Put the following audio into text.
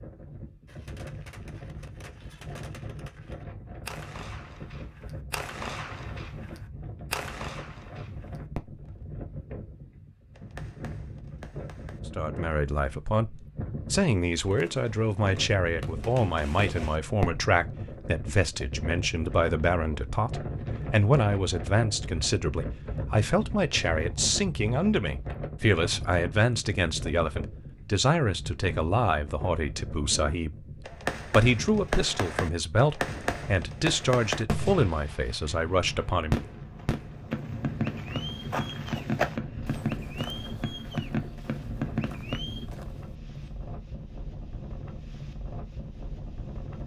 Start married life upon. Saying these words, I drove my chariot with all my might in my former track, that vestige mentioned by the Baron de Tott, and when I was advanced considerably, I felt my chariot sinking under me. Fearless, I advanced against the elephant, desirous to take alive the haughty Tippoo Sahib. But he drew a pistol from his belt, and discharged it full in my face as I rushed upon him.